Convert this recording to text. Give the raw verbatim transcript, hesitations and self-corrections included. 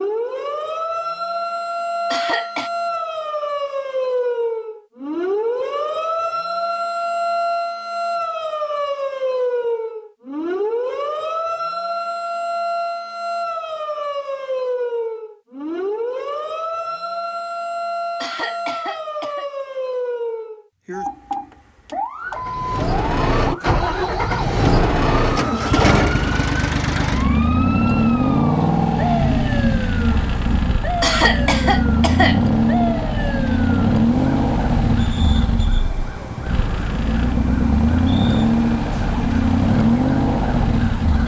Here's